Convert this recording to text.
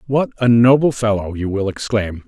What a noble fellow, you will exclaim.